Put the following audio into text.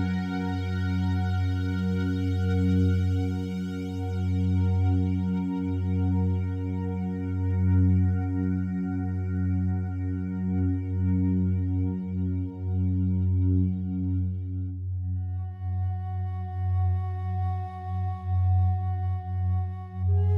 (no speech)